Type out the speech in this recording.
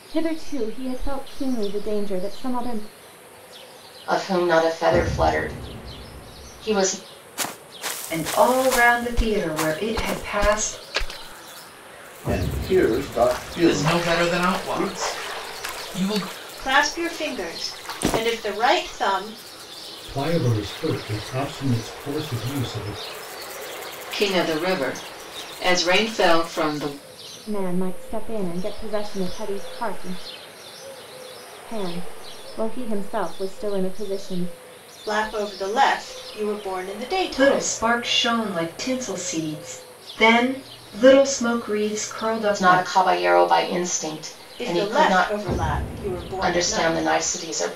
Hitherto he had felt keenly the danger that some other of whom not a feather fluttered. He was... And all round the theater where it had passed... And tears got filled. Is no better than outlaws. You will... Clasp your fingers, and if the right thumb... Pliabur's foot with obstinate forced use of it. King of the river, as rain fell from the... Man might step in and get possession of Hetty's heart and hand, while he himself was still in a position. Lap over the left, you were born in the daytime. Little sparks shone like tinsel seeds. Then, little smoke wreaths curled up. Not a caballero by instinct, and he could not understand the niceties of